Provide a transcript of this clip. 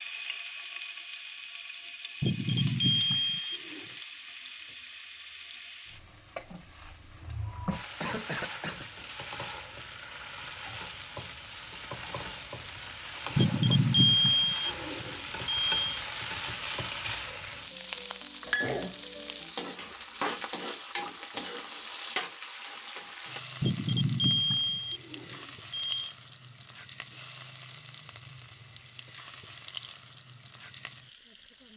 (no speech)